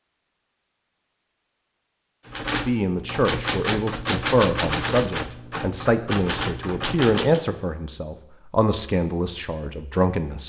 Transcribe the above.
be in the church were able to confer on the subject and cite the minister to appear and answer for himself on the scandalous charge of drunkenness.